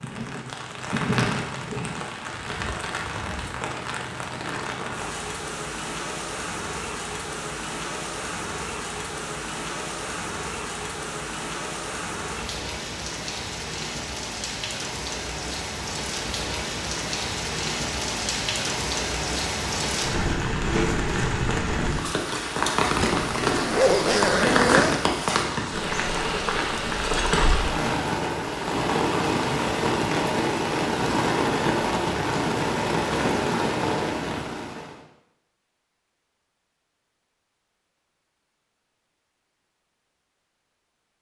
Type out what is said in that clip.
(no speech)